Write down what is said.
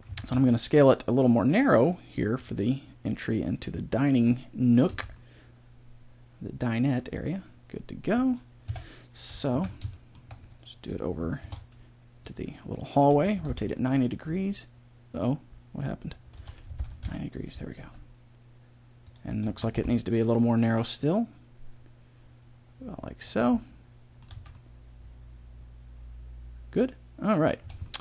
So I'm going to scale it a little more narrow here for the entry into the dining nook, the dinette area. Good to go. So let's do it over to the little hallway. Rotate it 90 degrees. Oh, what happened? 90 degrees. There we go. And looks like it needs to be a little more narrow still. About like so. Good. All right.